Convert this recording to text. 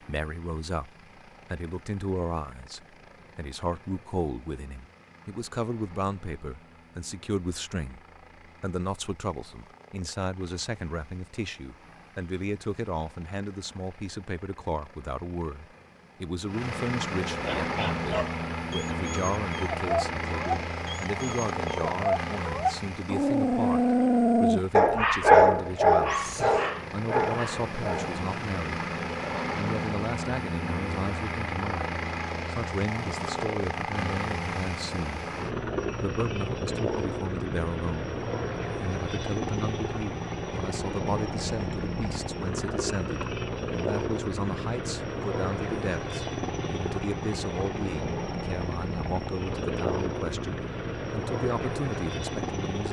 Mary rose up, and he looked into her eyes, and his heart grew cold within him. It was covered with brown paper and secured with string, and the knots were troublesome. Inside was a second wrapping of tissue, and Villiers took it off and handed the small piece of paper to Clark without a word. It was a room furnished richly and amply, where every jar and bookcase and table, and every garden jar and ornament seemed to be a thing apart, preserving each its own individuality. I know that while I saw Parrish was not married, and yet in the last agony Mary's eyes looked into mine. Such rend is the story of the pandemic that I have seen. The burden of it was too heavy for me to bear alone, and yet I could tell it to none but you, when I saw the body descend to the beasts whence it ascended, and that which was on the heights go down to the depths, even to the abyss of all being. Caroline, I walked over to the tower in question, and took the opportunity of inspecting the museum.